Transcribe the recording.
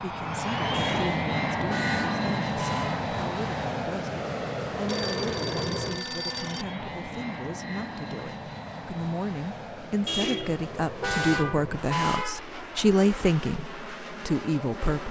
He can see that seeing what he's doing is unforeseen, however he does it, and however one sees what a contemptible thing it is not to do it. In the morning, instead of getting up to do the work of the house, she lay thinking, to evil purpose.